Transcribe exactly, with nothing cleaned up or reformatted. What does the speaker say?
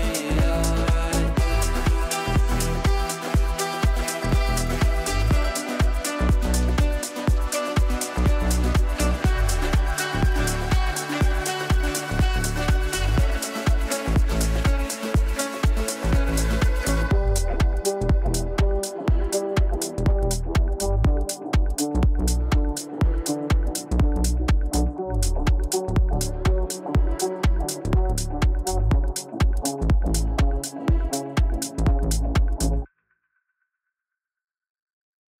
(no speech)